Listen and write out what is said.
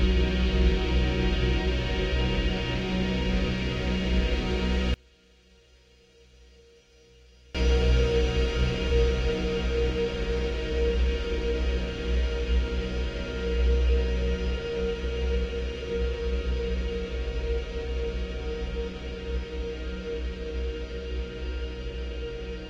(no speech)